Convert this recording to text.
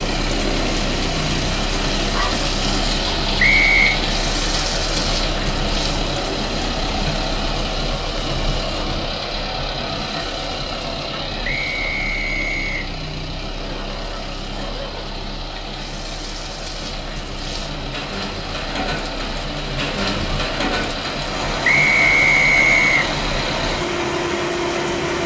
(no speech)